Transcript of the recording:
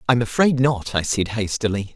I'm afraid not, I said hastily.